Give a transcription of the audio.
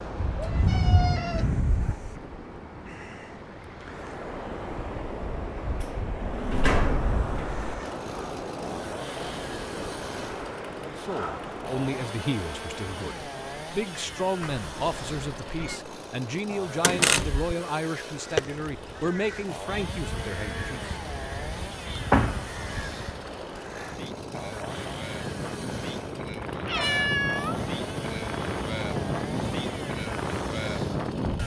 Only as the heroes were still good. Big, strong men, officers of the peace, and genial giants of the Royal Irish Constabulary were making frank use of their handkerchiefs.